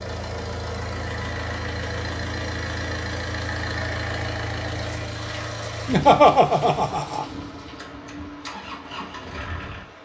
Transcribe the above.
(no speech)